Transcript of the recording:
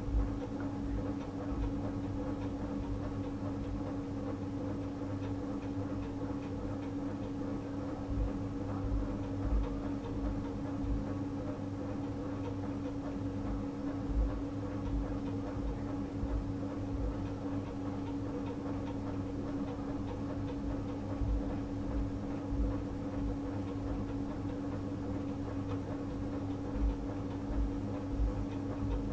(no speech)